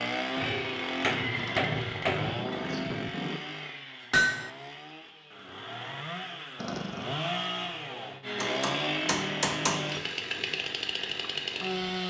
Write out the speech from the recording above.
(no speech)